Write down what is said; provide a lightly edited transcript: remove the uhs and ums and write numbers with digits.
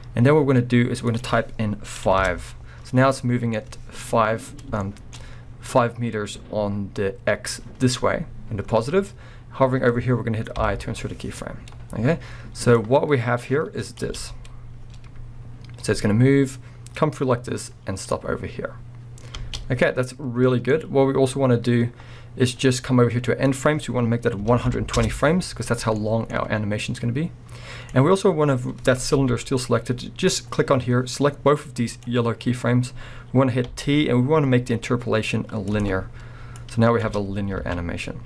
And then what we're going to do is we're going to type in 5. So now it's moving at 5 meters on the X this way in the positive. Hovering over here, we're going to hit I to insert a keyframe. Okay, so what we have here is this. So it's going to move, come through like this, and stop over here. Okay, that's really good. What we also want to do is just come over here to an end frame. So we want to make that 120 frames because that's how long our animation is going to be. And we also want to, that cylinder still selected, just click on here, select both of these yellow keyframes. We want to hit T and we want to make the interpolation a linear. So now we have a linear animation.